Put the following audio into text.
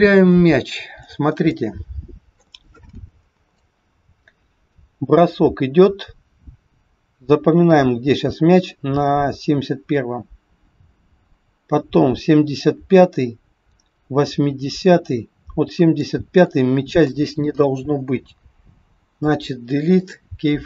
Цепляем мяч. Смотрите. Бросок идет. Запоминаем, где сейчас мяч, на 71-м. Потом 75-й, 80-й. Вот 75-й мяча здесь не должно быть. Значит, delete keyframe.